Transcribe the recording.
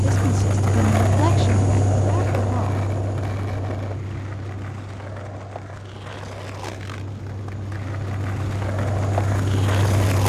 This consisted in a reflection of the wall.